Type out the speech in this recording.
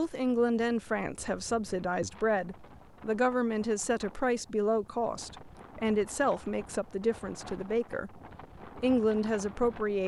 Both England and France have subsidized bread. The government has set a price below cost, and itself makes up the difference to the baker. England has appropriated